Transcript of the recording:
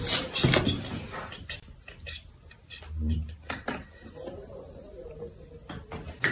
(no speech)